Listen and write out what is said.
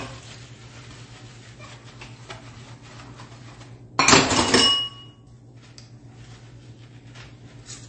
(no speech)